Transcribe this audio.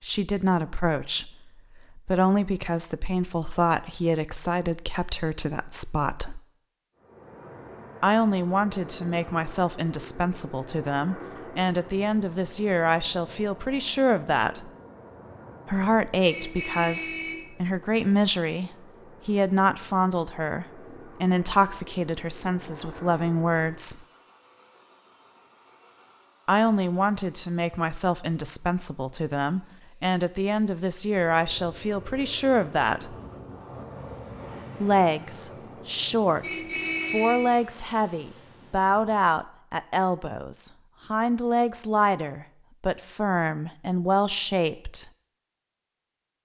She did not approach, but only because the painful thought he had excited kept her to that spot. "I only wanted to make myself indispensable to them, and at the end of this year I shall feel pretty sure of that." Her heart ached because, in her great misery, he had not fondled her and intoxicated her senses with loving words. "I only wanted to make myself indispensable to them, and at the end of this year I shall feel pretty sure of that." Legs short, forelegs heavy, bowed out at elbows, hind legs lighter, but firm and well shaped.